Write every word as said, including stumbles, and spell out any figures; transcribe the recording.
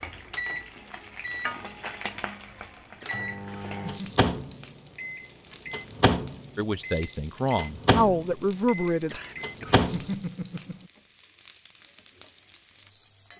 which they think wrong. Howl that reverberated.